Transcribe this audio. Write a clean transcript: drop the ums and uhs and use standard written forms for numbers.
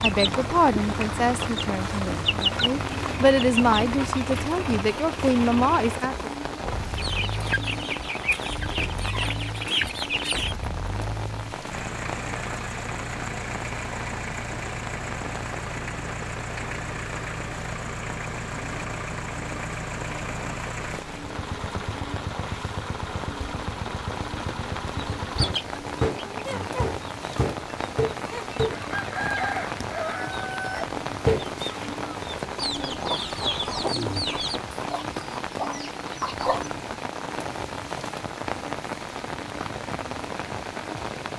I beg your pardon, Princess, he turned to her politely, but it is my duty to tell you that your Queen Mamma is at the...